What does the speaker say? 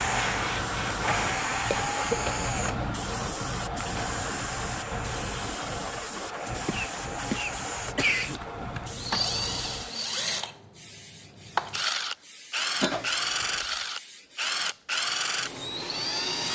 (no speech)